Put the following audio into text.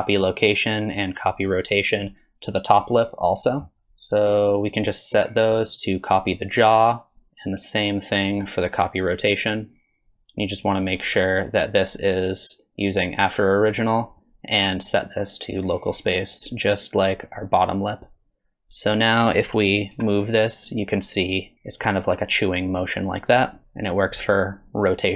copy location and copy rotation to the top lip also. So we can just set those to copy the jaw, and the same thing for the copy rotation. You just want to make sure that this is using after original and set this to local space, just like our bottom lip. So now if we move this, you can see it's kind of like a chewing motion like that, and it works for rotation.